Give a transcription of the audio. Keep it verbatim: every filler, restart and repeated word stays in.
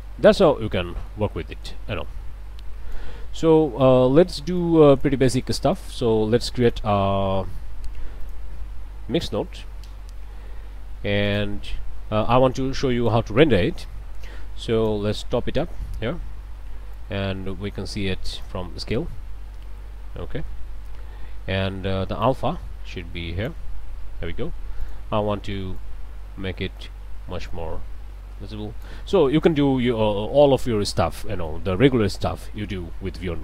That's how you can work with it, you know. So uh, let's do uh, pretty basic stuff. So let's create a mix node, and uh, I want to show you how to render it. So let's top it up here, and we can see it from scale. Okay, and uh, the alpha should be here. There we go. I want to make it much more visible. So you can do your, uh, all of your stuff, you know, the regular stuff you do with your